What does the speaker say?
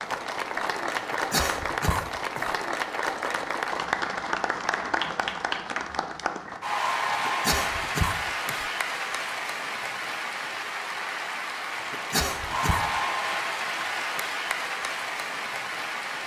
(no speech)